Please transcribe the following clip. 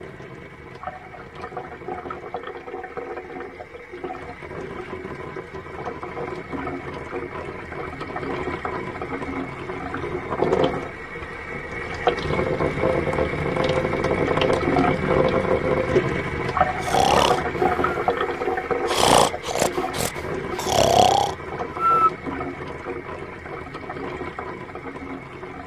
(no speech)